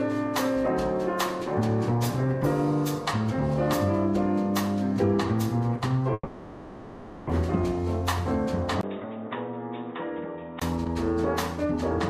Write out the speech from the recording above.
(no speech)